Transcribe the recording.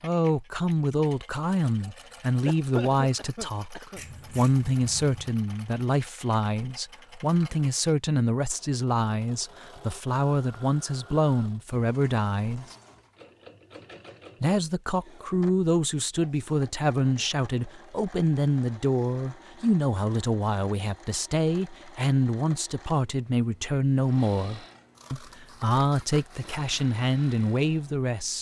Oh, come with old Chion, and leave the wise to talk. One thing is certain, that life flies. One thing is certain, and the rest is lies. The flower that once has blown forever dies. And as the cock crew, those who stood before the tavern shouted, "Open then the door! You know how little while we have to stay, and once departed may return no more. Ah, take the cash in hand and waive the rest.